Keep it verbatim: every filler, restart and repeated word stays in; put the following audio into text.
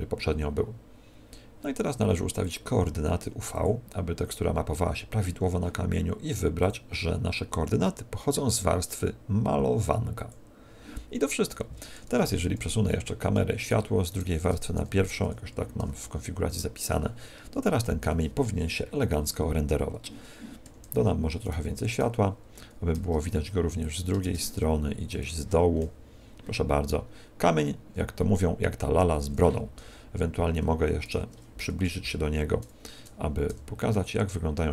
poprzednio był. No i teraz należy ustawić koordynaty U V, aby tekstura mapowała się prawidłowo na kamieniu i wybrać, że nasze koordynaty pochodzą z warstwy malowanka. I to wszystko. Teraz jeżeli przesunę jeszcze kamerę światło z drugiej warstwy na pierwszą, jakoś tak mam w konfiguracji zapisane, to teraz ten kamień powinien się elegancko renderować. Dodam może trochę więcej światła, aby było widać go również z drugiej strony i gdzieś z dołu. Proszę bardzo. Kamień, jak to mówią, jak ta lala z brodą. Ewentualnie mogę jeszcze przybliżyć się do niego, aby pokazać, jak wyglądają